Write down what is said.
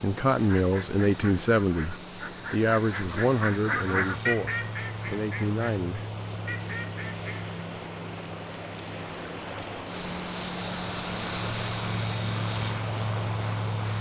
in cotton mills in 1870. The average was 184 in 1890.